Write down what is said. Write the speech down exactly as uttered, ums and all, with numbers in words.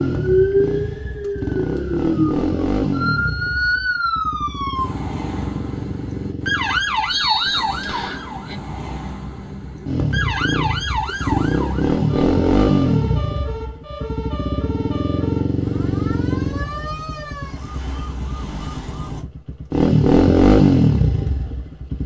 (no speech)